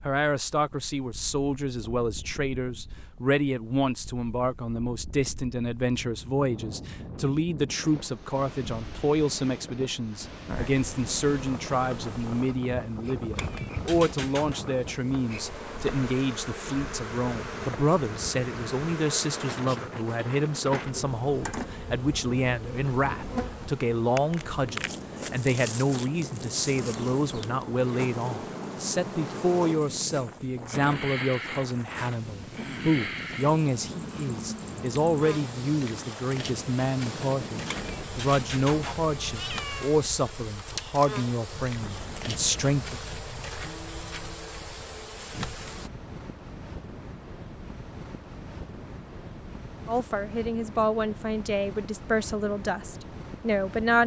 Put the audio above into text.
Her aristocracy were soldiers as well as traders, ready at once to embark on the most distant and adventurous voyages, to lead the troops of Carthage on toilsome expeditions against insurgent tribes of Numidia and Libya, or to launch their triremes to engage the fleets of Rome. The brothers said it was only their sister's lover who had hid himself in some hole, at which Leander, in wrath, took a long cudgel, and they had no reason to say the blows were not well laid on. Set before yourself the example of your cousin Hannibal, who, young as he is already viewed as the greatest man in Carthage. Grudge no hardship or suffering to harden your frame and strengthen it. Golfer hitting his ball one fine day would disperse a little dust. No, but not